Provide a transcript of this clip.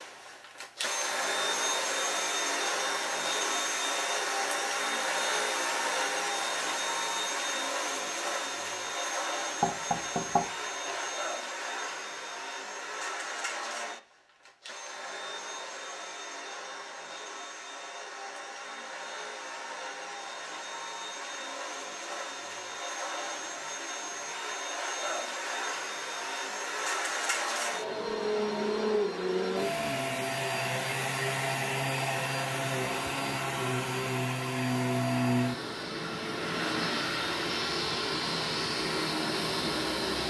(no speech)